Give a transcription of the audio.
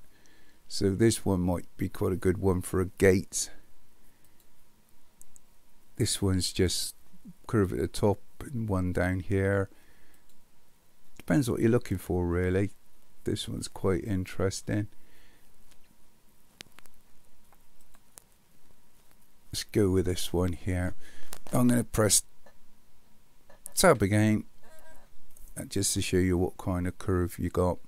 So this one might be quite a good one for a gate. This one's just curve at the top and one down here. Depends what you're looking for really. This one's quite interesting. Let's go with this one here. I'm going to press tab again just to show you what kind of curve you got.